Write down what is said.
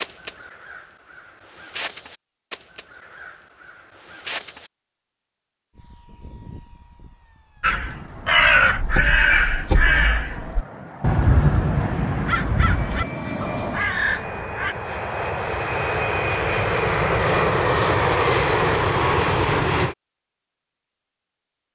(no speech)